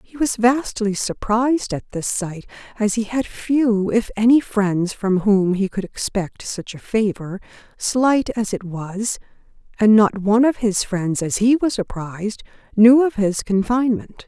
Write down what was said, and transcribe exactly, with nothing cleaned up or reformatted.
He was vastly surprised at this sight, as he had few, if any, friends from whom he could expect such a favour, slight as it was, and not one of his friends, as he was apprised, knew of his confinement.